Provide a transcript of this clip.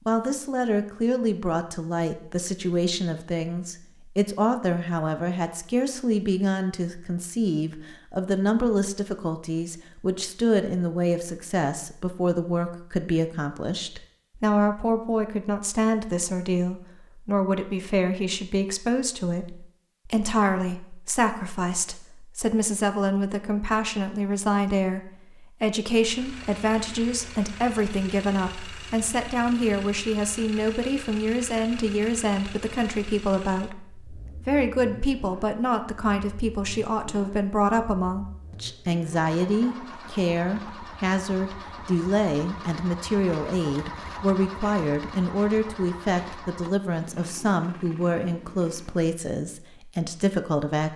While this letter clearly brought to light the situation of things, its author, however, had scarcely begun to conceive of the numberless difficulties which stood in the way of success before the work could be accomplished. Now our poor boy could not stand this ordeal, nor would it be fair he should be exposed to it. "Entirely sacrificed," said Mrs. Evelyn with a compassionately resigned air. "Education, advantages, and everything given up, and set down here where she has seen nobody from year's end to year's end with the country people about. Very good people, but not the kind of people she ought to have been brought up among." Anxiety, care, hazard, delay, and material aid were required in order to effect the deliverance of some who were in close places and difficult of access.